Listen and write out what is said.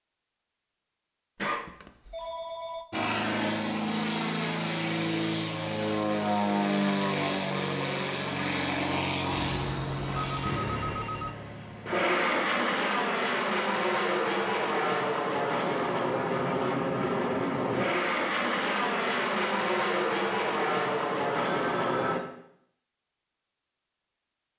(no speech)